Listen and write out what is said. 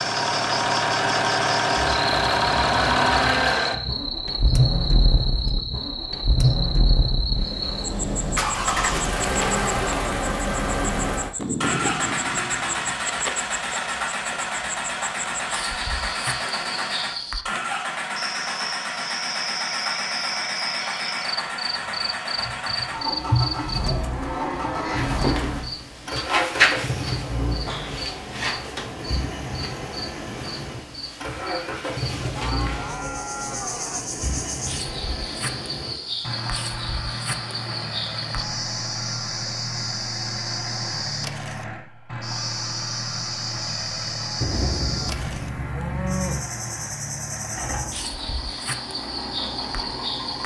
(no speech)